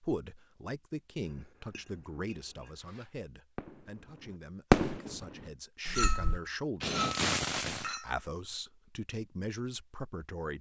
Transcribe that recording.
Hood, like the king, touched the greatest of us on the head, and touching them, make such heads shake on their shoulders. Athos, to take measures preparatory